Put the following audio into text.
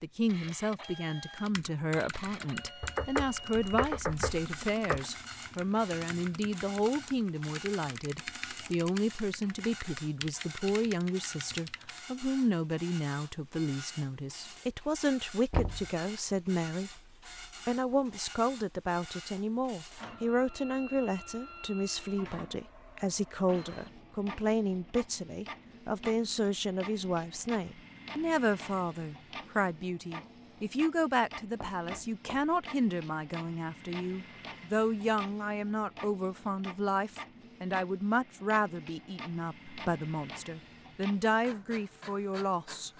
The king himself began to come to her apartment and ask her advice in state affairs. Her mother, and indeed the whole kingdom, were delighted. The only person to be pitied was the poor younger sister, of whom nobody now took the least notice. "It wasn't wicked to go," said Mary, "and I won't be scolded about it any more." He wrote an angry letter to Miss Fleabody, as he called her, complaining bitterly of the insertion of his wife's name. "Never, father," cried Beauty. "If you go back to the palace, you cannot hinder my going after you. Though young, I am not over fond of life, and I would much rather be eaten up by the monster than die of grief for your loss."